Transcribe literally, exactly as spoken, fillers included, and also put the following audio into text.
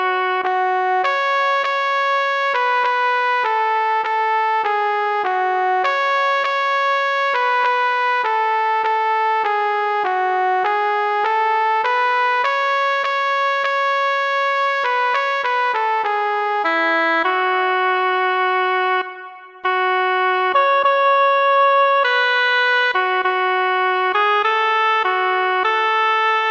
(no speech)